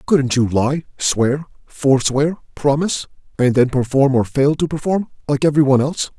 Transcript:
Couldn't you lie, swear, forswear, promise, and then perform or fail to perform like everyone else?